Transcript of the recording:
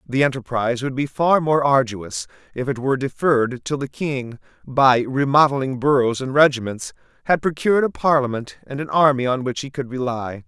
The enterprise would be far more arduous if it were deferred till the king, by remodeling boroughs and regiments, had procured a parliament and an army on which he could rely.